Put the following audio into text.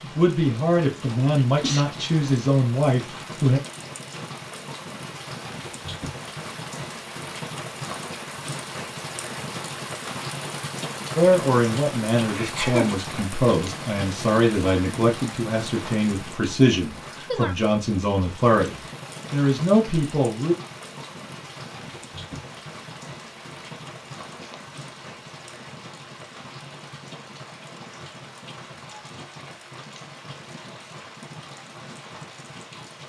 It would be hard if the man might not choose his own wife, who had where or in what manner this poem was composed, I am sorry that I neglected to ascertain with precision from Johnson's own authority. There is no people